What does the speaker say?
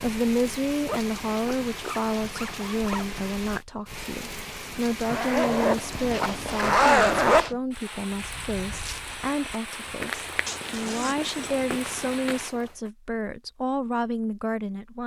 Of the misery and the horror which followed such a ruin I will not talk to you, nor darken your human spirit with sad thoughts which grown people must face, and ought to face. Why should there be so many sorts of birds, all robbing the garden at once?